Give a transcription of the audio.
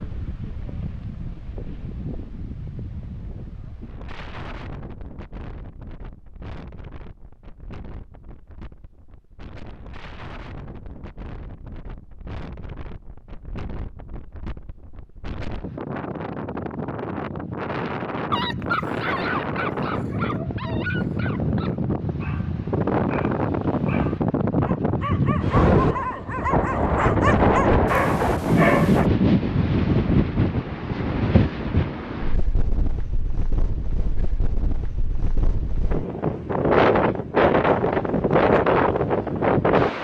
(no speech)